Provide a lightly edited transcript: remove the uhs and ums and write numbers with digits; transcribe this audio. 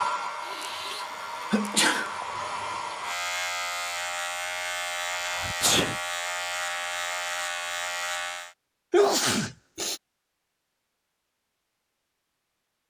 (no speech)